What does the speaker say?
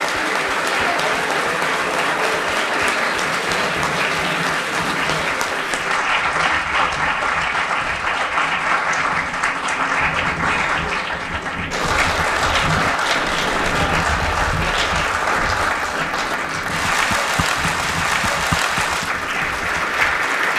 (no speech)